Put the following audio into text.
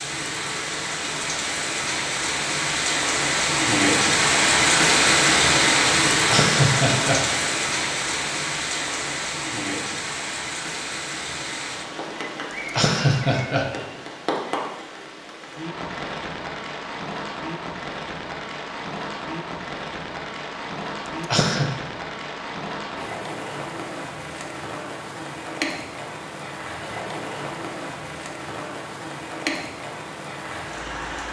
(no speech)